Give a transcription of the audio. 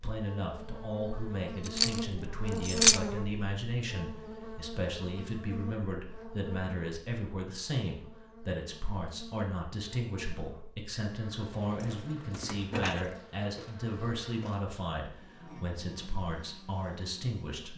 plain enough to all who make a distinction between the intellect and the imagination, especially if it be remembered that matter is everywhere the same, that its parts are not distinguishable, except in so far as we conceive matter as diversely modified, whence its parts are distinguished